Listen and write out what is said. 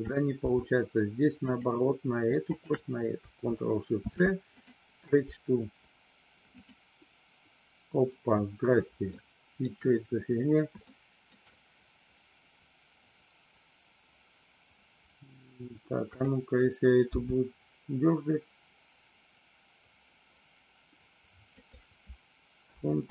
Тогда не получается. Здесь наоборот, на эту кость, на эту. Ctrl-Shift-C. Stretch Tool. Опа, здрасте. И что это за фигня? Так, а ну-ка, если я эту буду дергать.